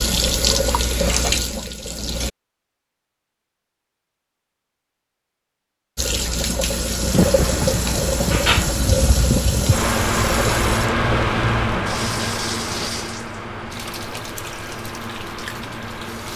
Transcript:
(no speech)